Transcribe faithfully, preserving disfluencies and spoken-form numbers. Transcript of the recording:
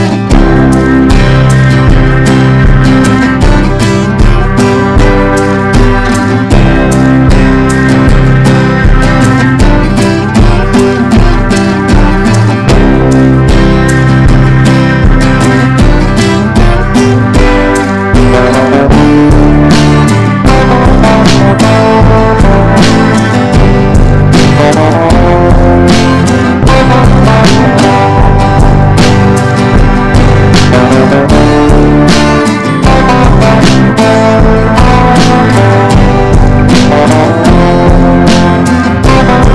(no speech)